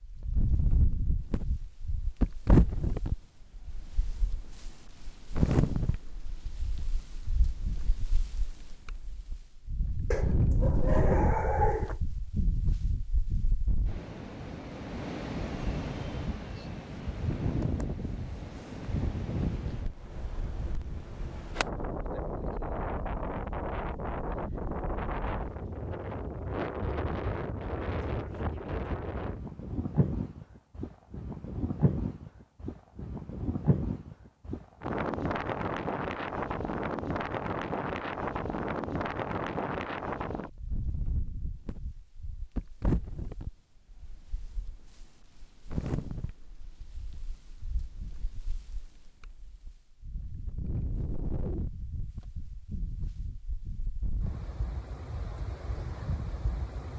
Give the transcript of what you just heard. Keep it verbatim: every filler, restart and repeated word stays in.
(no speech)